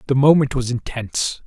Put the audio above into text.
The moment was intense.